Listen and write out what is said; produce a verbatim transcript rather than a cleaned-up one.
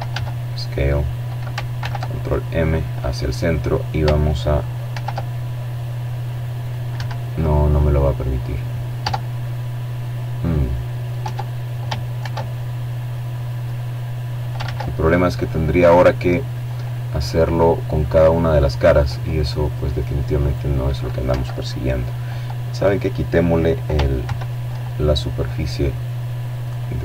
scale, control M hacia el centro, y vamos a, no, no me lo va a permitir. hmm. El problema es que tendría ahora que hacerlo con cada una de las caras, y eso pues definitivamente no es lo que andamos persiguiendo. Saben que quitémosle el, la superficie